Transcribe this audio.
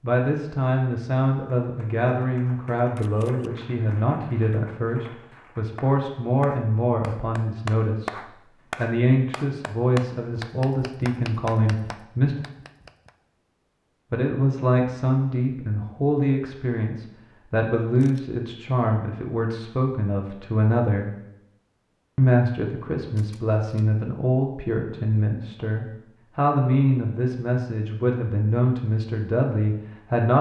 By this time the sound of a gathering crowd below, which he had not heeded at first, was forced more and more upon his notice, and the anxious voice of his oldest deacon calling, "Mr." But it was like some deep and holy experience that would lose its charm if it were spoken of to another. Master, the Christmas blessing of an old Puritan minister. How the meaning of this message would have been known to Mr. Dudley had not